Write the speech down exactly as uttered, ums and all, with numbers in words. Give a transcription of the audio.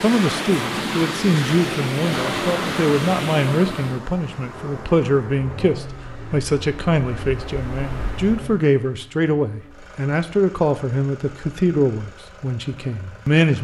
Some of the students, who had seen Jude from the window, felt that they would not mind risking their punishment for the pleasure of being kissed by such a kindly-faced young man. Jude forgave her straight away and asked her to call for him at the cathedral works when she came. Management